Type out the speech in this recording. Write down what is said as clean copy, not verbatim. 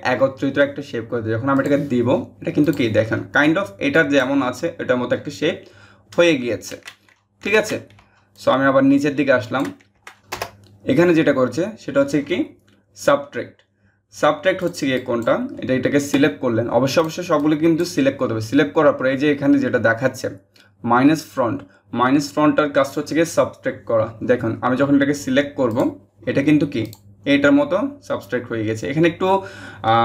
একত্রিত একটা শেপ করে দিই। যখন আমি এটাকে দিব, এটা কিন্তু কি দেখেন কাইন্ড অফ এটা যেমন আছে এটার মতো একটা শেপ হয়ে গিয়েছে, ঠিক আছে। সো আমি আবার নিচের দিকে আসলাম, এখানে যেটা করছে সেটা হচ্ছে কি সাবট্রাক্ট হচ্ছে গিয়ে কোনটা, এটাকে সিলেক্ট করলেন, অবশ্যই সবগুলো কিন্তু সিলেক্ট করতে হবে। সিলেক্ট করার পরে এই যে এখানে যেটা দেখাচ্ছে মাইনাস ফ্রন্টটার কাজটা হচ্ছে গিয়ে সাবট্রাক্ট করা। দেখুন আমি যখন এটাকে সিলেক্ট করব, এটা কিন্তু কি এটার মতো সাবট্রাক্ট হয়ে গেছে। এখানে একটু